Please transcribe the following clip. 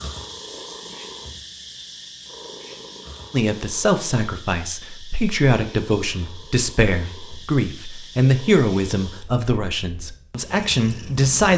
Of the self-sacrifice, patriotic devotion, despair, grief, and the heroism of the Russians. Action decidedly